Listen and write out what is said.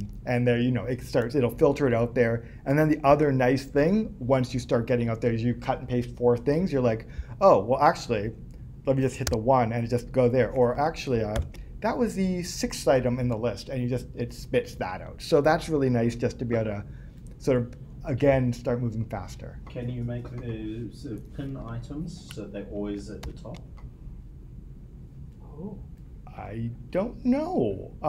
And there, it'll filter it out there. And then the other nice thing, once you start getting out there, is you cut and paste 4 things. You're like, oh, well, actually, let me just hit the 1 and just go there. Or actually, that was the 6th item in the list, and it spits that out. So that's really nice, just to be able to sort of, again, start moving faster. Can you make pin items so they're always at the top? Oh. I don't know.